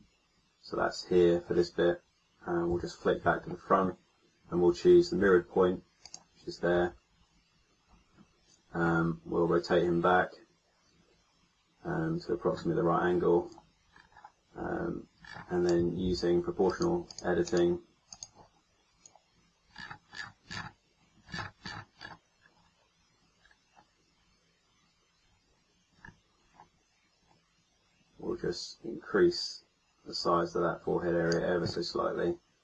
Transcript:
So that's here for this bit, and we'll just flick back to the front, and we'll choose the mirrored point, which is there. We'll rotate him back to approximately the right angle, and then using proportional editing, we'll just increase the size of that forehead area ever so slightly.